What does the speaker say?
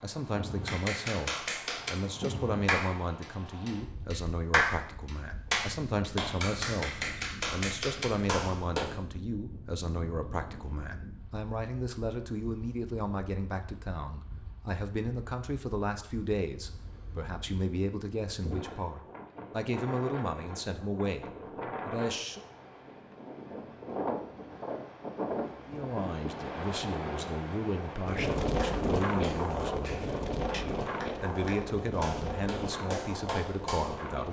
I sometimes think so myself, and that's just what I made up my mind to come to you, as I know you're a practical man. I sometimes think so myself, and that's just what I made up my mind to come to you, as I know you're a practical man. I am writing this letter to you immediately on my getting back to town. I have been in the country for the last few days. Perhaps you may be able to guess in which part. I gave him a little money and sent him away. But I realized that this year was the ruling passion which drove me enormously. And Vilia took it off and handed the small piece of paper to Coyle without